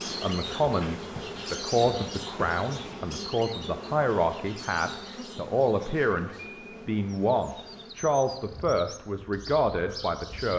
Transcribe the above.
and the commons, the cause of the crown, and the cause of the hierarchy had, to all appearance, been one. Charles I was regarded by the Church